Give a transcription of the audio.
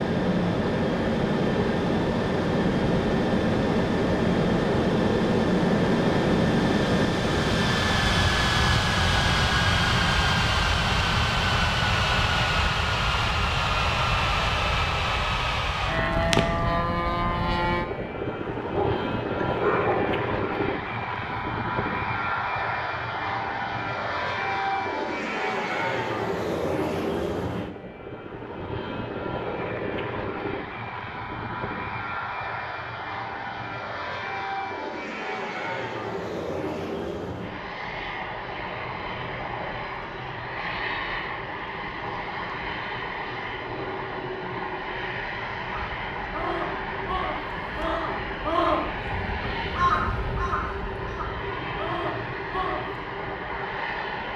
(no speech)